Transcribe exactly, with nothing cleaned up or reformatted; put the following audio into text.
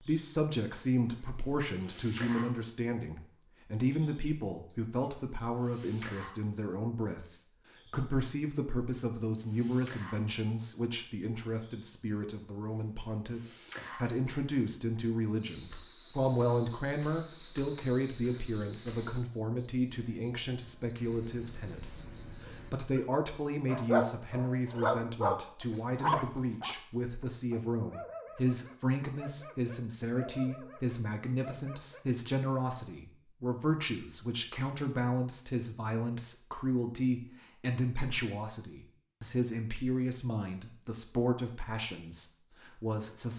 These subjects seemed proportioned to human understanding, and even the people, who felt the power of interest in their own breasts, could perceive the purpose of those numerous inventions which the interested spirit of the Roman pontiff had introduced into religion. Cromwell and Cranmer still carried the appearance of a conformity to the ancient speculative tenets, but they artfully made use of Henry's resentment to widen the breach with the See of Rome. His frankness, his sincerity, his magnificence, his generosity, were virtues which counterbalanced his violence, cruelty, and impetuosity. His imperious mind, the sport of passions, was susceptible